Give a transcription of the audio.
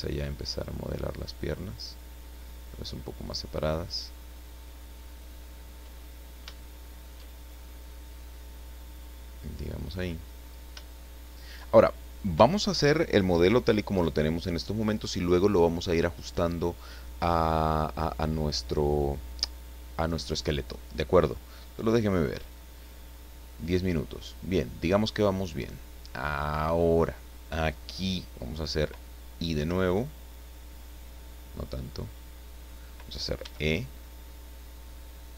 Ya empezar a modelar las piernas, un poco más separadas. Digamos ahí. Ahora vamos a hacer el modelo tal y como lo tenemos en estos momentos y luego lo vamos a ir ajustando a nuestro esqueleto, ¿de acuerdo? Solo déjeme ver. 10 minutos. Bien, digamos que vamos bien. Ahora aquí vamos a hacer I de nuevo, no tanto, vamos a hacer E,